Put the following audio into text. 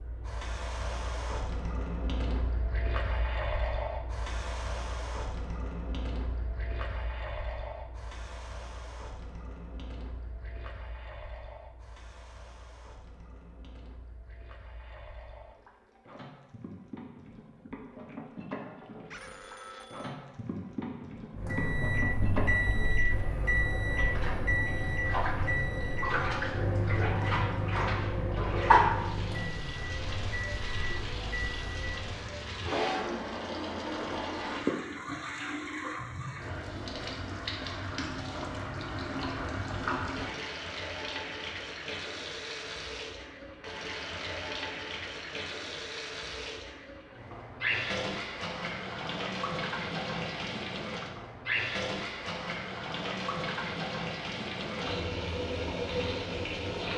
(no speech)